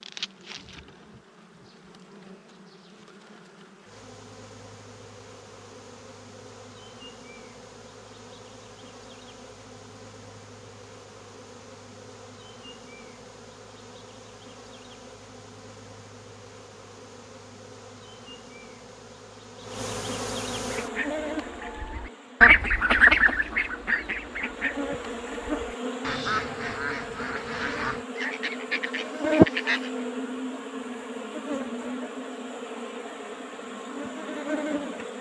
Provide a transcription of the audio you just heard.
(no speech)